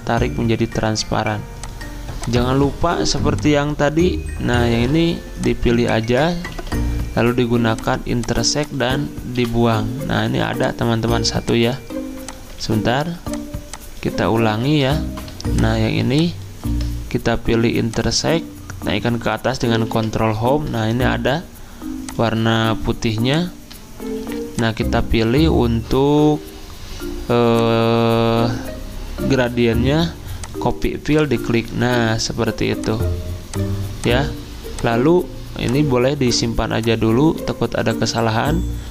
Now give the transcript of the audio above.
tarik menjadi transparan. Jangan lupa seperti yang tadi. Nah, yang ini dipilih aja, lalu digunakan intersect dan dibuang. Nah, ini ada teman-teman satu ya. Sebentar, kita ulangi ya. Nah, yang ini kita pilih intersect, naikkan ke atas dengan Ctrl Home. Nah, ini ada warna putihnya. Nah, kita pilih untuk gradiennya, copy fill, diklik. Nah, seperti itu ya. Lalu ini boleh disimpan aja dulu, takut ada kesalahan.